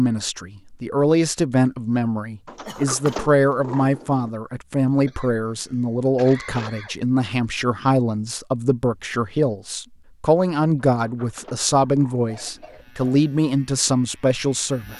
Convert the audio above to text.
ministry, the earliest event of memory is the prayer of my father at family prayers in the little old cottage in the Hampshire Highlands of the Berkshire Hills, calling on God with a sobbing voice to lead me into some special service.